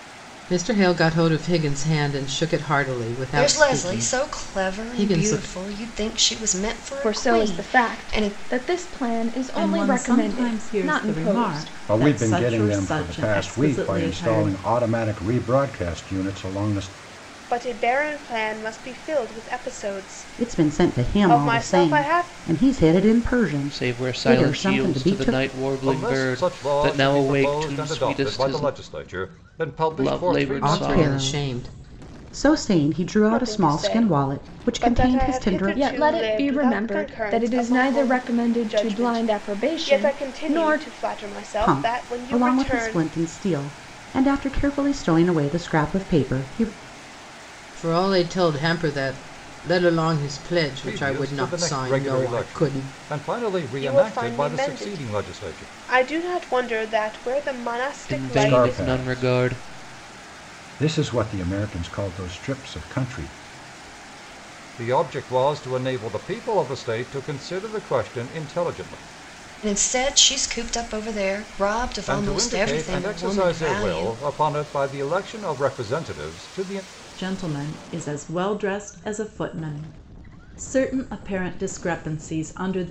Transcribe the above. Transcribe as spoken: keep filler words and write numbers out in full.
Mister Hale got hold of Higgins' hand and shook it heartily, without There's speaking. Leslie, so clever and Higgins beautiful, looked... you'd think she was meant for, for a so queen. is the fact and it... that this plan is only recommended, not imposed. Well, we've been getting them for the past week by installing automatic rebroadcast units along the... But a barren plan must be filled with episodes. It's been sent to him all the same, and he's headed in Persian. Save where silence yields to, to the night warbling bird that now awake to the sweetest by the legislature, then love labored song. Ashamed. So saying, he drew out a small skin wallet, which but contained his tender... Yet let it be remembered that it is neither recommended judgment. to blind approbation, nor to flatter myself pump, that when you along return... with his flint and steel, and after carefully stowing away the scrap of paper, he... For all they told Hamper that, let alone his pledge, which I would not sign, no, I couldn't. And finally reenacted by the succeeding legislature. I do not wonder that where the monastic life is none regard. This is what the Americans called those strips of country. The object was to enable the people of the state to consider the question intelligently. And instead, she's cooped up over there, robbed of and almost everything and exercise their will upon it by the election of representatives to the... Gentleman is as well dressed as a footman. Certain apparent discrepancies under